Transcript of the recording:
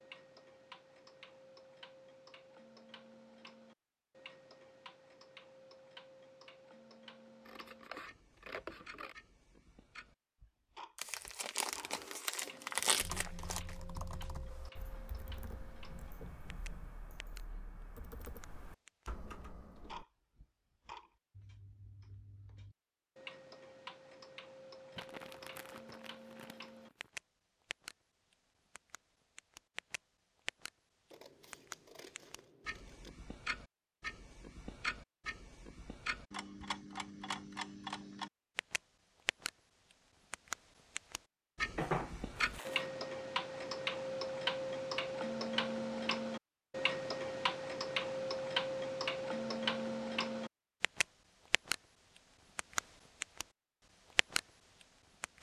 (no speech)